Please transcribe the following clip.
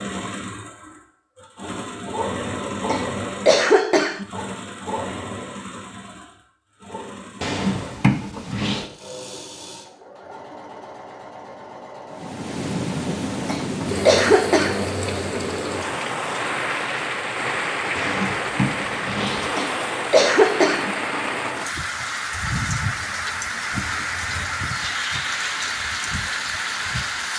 (no speech)